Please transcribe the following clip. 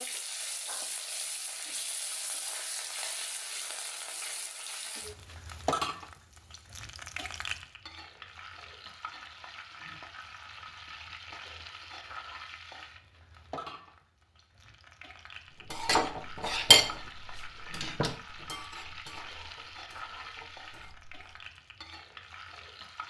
(no speech)